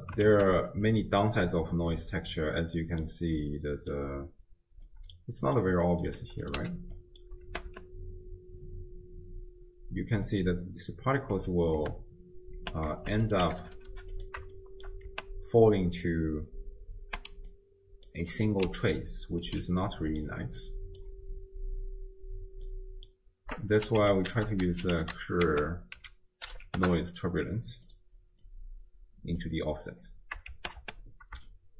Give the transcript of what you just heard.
There are many downsides of noise texture, as you can see. That it's not very obvious here, right? You can see that these particles will end up falling to a single trace, which is not really nice. That's why we try to use clear noise turbulence into the offset.